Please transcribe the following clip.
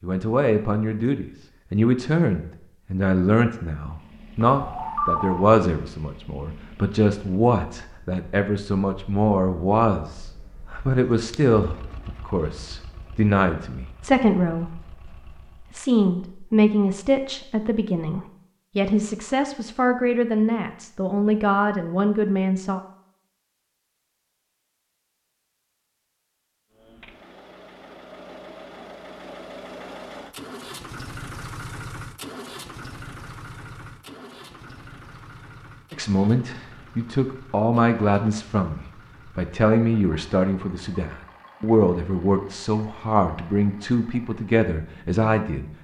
You went away upon your duties, and you returned, and I learnt now, not that there was ever so much more, but just what that ever so much more was. But it was still, of course, denied to me. Second row. Seemed, making a stitch at the beginning. Yet his success was far greater than Nat's, though only God and one good man saw. Next moment, you took all my gladness from me by telling me you were starting for the Sudan. The world ever worked so hard to bring two people together as I did